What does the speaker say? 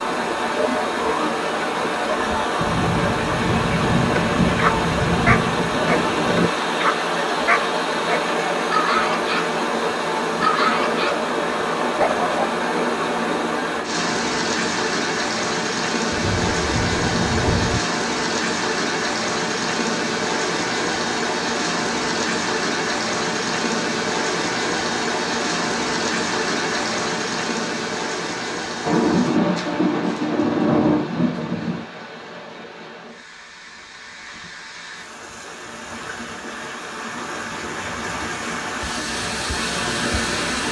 (no speech)